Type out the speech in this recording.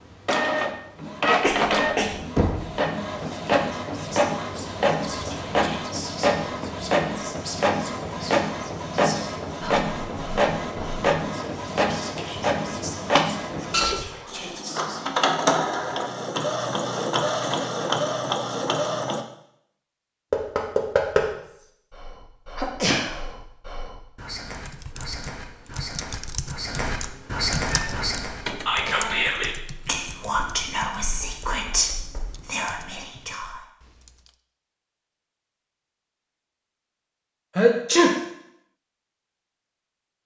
I count the enemy. Want to know a secret? There are many times. Achoo!